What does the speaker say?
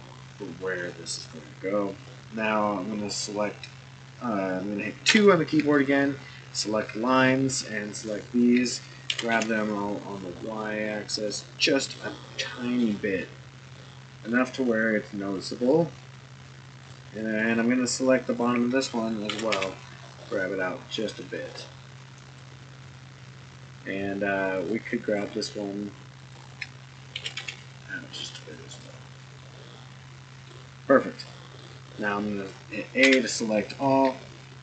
for where this is going to go. Now I'm going to select, I'm going to hit 2 on the keyboard again, select lines, and select these, grab them all on the y-axis just a tiny bit, enough to where it's noticeable. And I'm going to select the bottom of this one as well, grab it out just a bit. And we could grab this one out just a bit as well. Perfect. Now I'm going to hit A to select all.